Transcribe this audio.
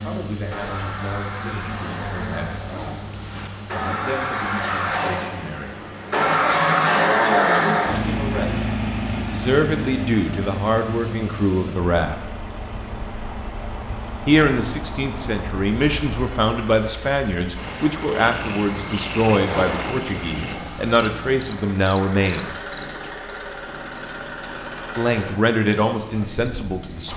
Probably the headlines more than the protests. Definitely became stationary. Most became arrested, deservedly due to the hard-working crew of the raft. Here in the 16th century, missions were founded by the Spaniards, which were afterwards destroyed by the Portuguese, and not a trace of them now remains. Length rendered it almost insensible to the